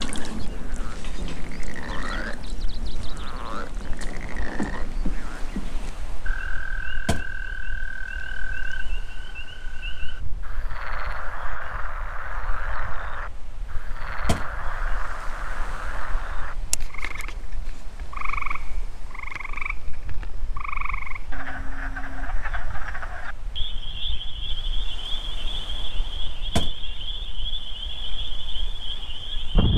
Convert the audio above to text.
(no speech)